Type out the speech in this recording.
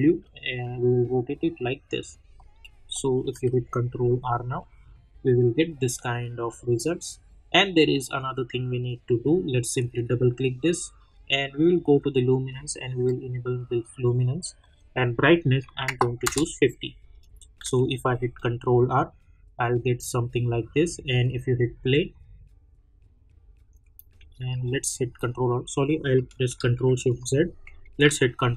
value and we will rotate it like this. So if you hit Ctrl R now, we will get this kind of results. And there is another thing we need to do. Let's simply double click this and we will go to the luminance and we will enable this luminance, and brightness I'm going to choose 50. So if I hit Ctrl R, I'll get something like this. And if you hit play and let's hit Ctrl R, sorry, I'll press Ctrl Shift Z. Let's hit Ctrl